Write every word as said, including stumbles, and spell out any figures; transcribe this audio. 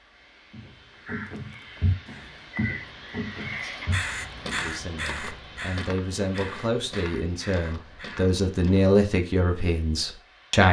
And they resemble closely in turn those of the Neolithic Europeans.